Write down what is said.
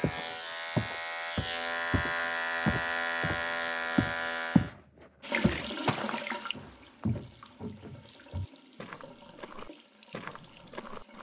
(no speech)